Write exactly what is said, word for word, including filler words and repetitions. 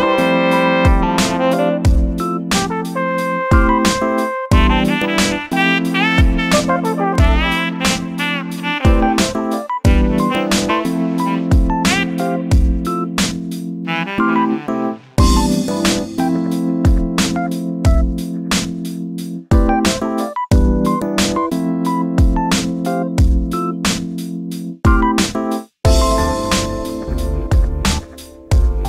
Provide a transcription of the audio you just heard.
(no speech)